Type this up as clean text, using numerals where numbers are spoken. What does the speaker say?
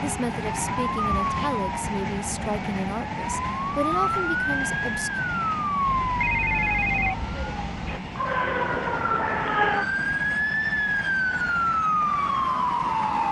This method of speaking in italics may be striking and artless, but it often becomes obscure.